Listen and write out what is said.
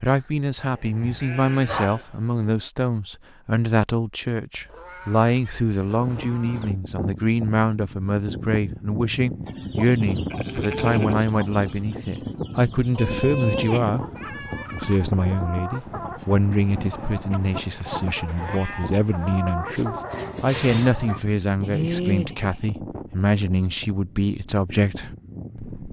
but I've been as happy musing by myself among those stones under that old church, lying through the long June evenings on the green mound of her mother's grave and wishing, yearning for the time when I might lie beneath it. I couldn't affirm that you are, observed my young lady, wondering at his pertinacious assertion of what was evidently an untruth. I care nothing for his anger, exclaimed Cathy, imagining she would be its object.